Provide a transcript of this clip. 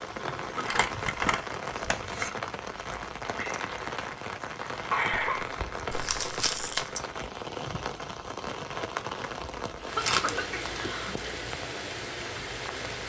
(no speech)